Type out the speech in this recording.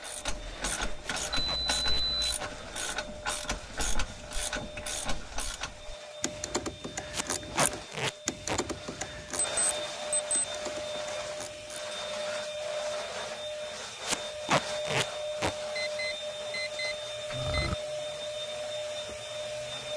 (no speech)